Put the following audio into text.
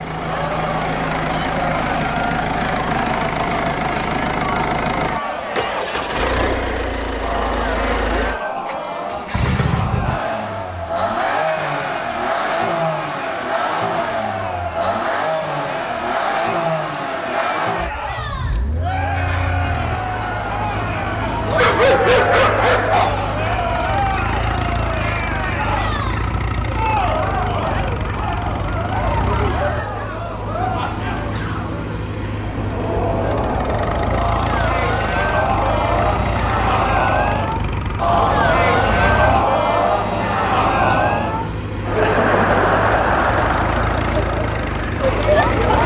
(no speech)